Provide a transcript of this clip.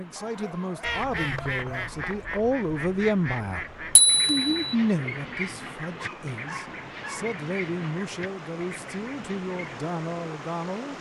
Excited the most ardent curiosity all over the Empire. Do you know what this fudge is? Said Lady Mushel Garustil to your Dana Organo.